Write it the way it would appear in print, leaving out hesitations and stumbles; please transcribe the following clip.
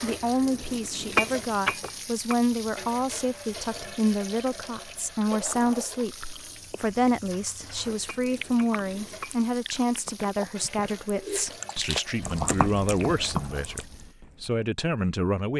The only peace she ever got was when they were all safely tucked in their little cots and were sound asleep, for then at least she was free from worry and had a chance to gather her scattered wits. Sister's treatment grew rather worse than better, so I determined to run away.